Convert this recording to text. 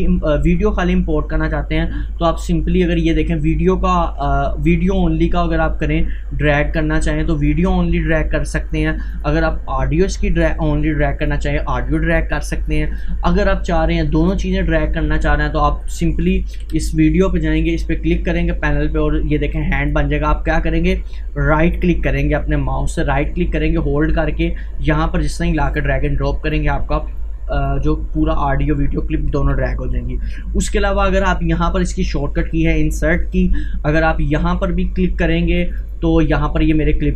Video खाली import करना चाहते हैं तो आप सिंपली अगर ये देखें वीडियो ओनली का अगर आप करें ड्रैग करना चाहें तो वीडियो ओनली ड्रैग कर सकते हैं। अगर आप ऑडियो इसकी ओनली ड्रैग करना चाहें ऑडियो ड्रैग कर सकते हैं। अगर आप चाह रहे हैं दोनों चीज़ें ड्रैग करना चाह रहे हैं तो आप सिंपली इस वीडियो पे जाएंगे, इस पर क्लिक करेंगे पैनल पे और ये देखें हैंड बन जाएगा। आप क्या करेंगे, राइट क्लिक करेंगे, अपने माउस से राइट क्लिक करेंगे, होल्ड करके यहाँ पर जिस तरह ला कर ड्रैग एंड ड्रॉप करेंगे आपका जो पूरा ऑडियो वीडियो क्लिप दोनों ड्रैग हो जाएंगी। उसके अलावा अगर आप यहाँ पर इसकी शॉर्टकट की है इंसर्ट की, अगर आप यहाँ पर भी क्लिक करेंगे तो यहाँ पर ये मेरे क्लिप